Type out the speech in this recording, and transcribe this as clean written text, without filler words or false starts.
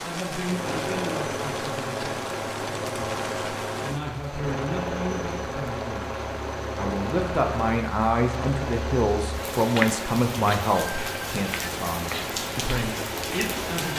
I will lift up mine eyes unto the hills, from whence cometh my help. Can't respond.